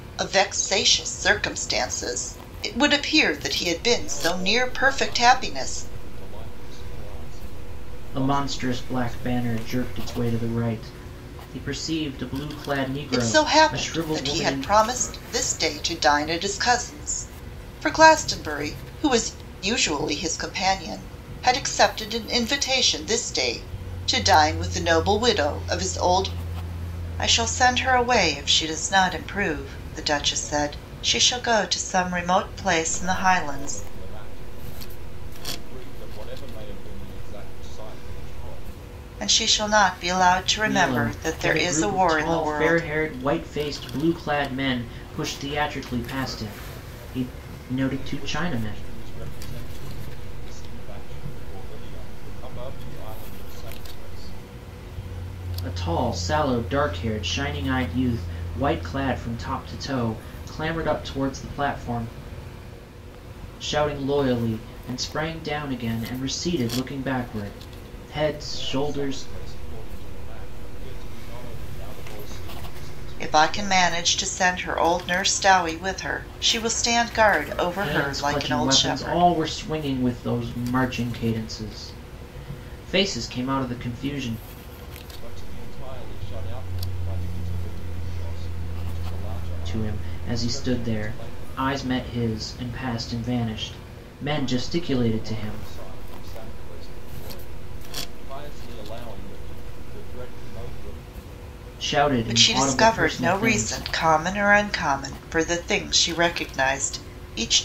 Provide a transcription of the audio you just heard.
Of vexatious circumstances it would appear that he had been so near perfect happiness. A monstrous black banner jerked its way to the right. He perceived a blue-clad Negro. It so happened that he had promised this day to dine at his cousin's, for Glastonbury, who was usually his companion, had accepted an invitation this day to dine with the noble widow of his old. "I shall send her away if she does not improve," the Duchess said. "She shall go to some remote place in the Highlands." "And she shall not be allowed to remember that there is a war in the world." Fair-haired, white-faced, blue-clad men pushed theatrically past him. He noted 2 Chinamen. A tall, sallow, dark-haired, shining-eyed youth, white-clad from top to toe, clambered up towards the platform, shouting loyally, and sprang down again and receded looking backward. Heads, shoulders. "If I can manage to send her old Nurse Dowie with her, she will stand guard over her like an old shepherd." All were swinging with those marching cadences. Faces came out of the confusion. To him as he stood there. Eyes met his and passed and vanished. Men gesticulated to him. Shouted, but she discovered no reason, common or uncommon, for the things she recognized. Each